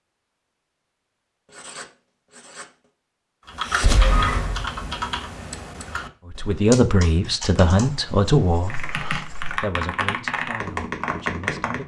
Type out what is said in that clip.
With the other braves to the hunt or to war, there was a great quarrel which invested the